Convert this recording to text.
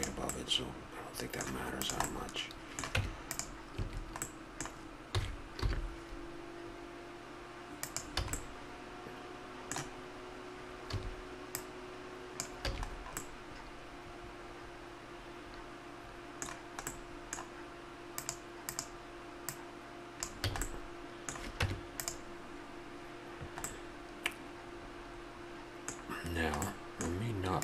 above it, so I don't think that matters that much. Now, let me not